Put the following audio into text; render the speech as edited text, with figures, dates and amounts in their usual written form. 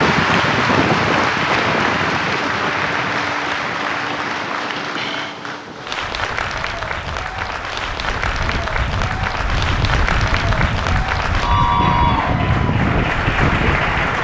(no speech)